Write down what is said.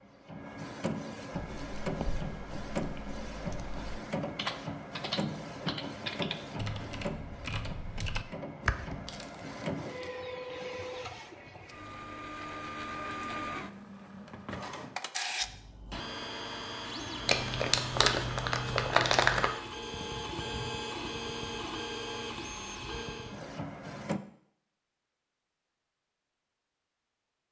(no speech)